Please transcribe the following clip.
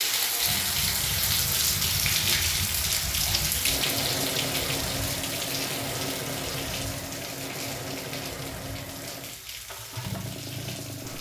(no speech)